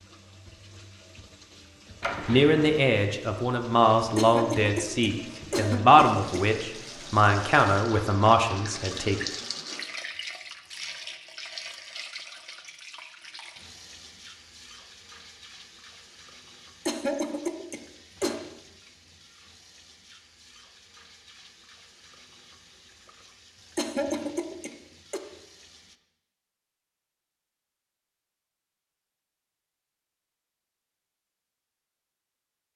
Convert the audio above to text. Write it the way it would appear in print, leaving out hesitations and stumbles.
nearing the edge of one of Mars' long-dead seas, in the bottom of which my encounter with the Martians had taken.